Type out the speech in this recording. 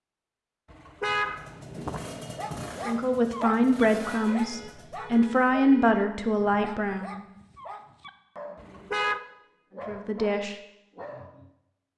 Sprinkle with fine breadcrumbs and fry in butter to a light brown. Center of the dish.